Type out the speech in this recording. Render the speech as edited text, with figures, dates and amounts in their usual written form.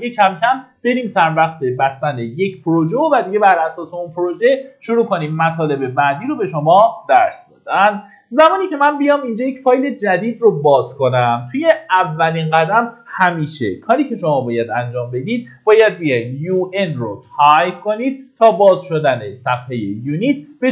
دیگه کم کم بریم سر وقت بستن یک پروژه و دیگه بر اساس اون پروژه شروع کنیم مطالب بعدی رو به شما درس دادن. زمانی که من بیام اینجا یک فایل جدید رو باز کنم، توی اولین قدم همیشه کاری که شما باید انجام بدید، باید بیاید UN رو تایپ کنید تا باز شدن صفحه یونیت